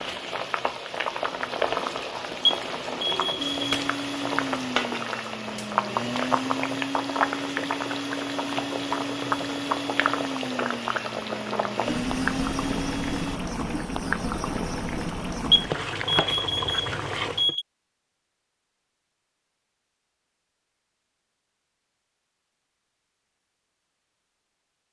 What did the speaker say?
(no speech)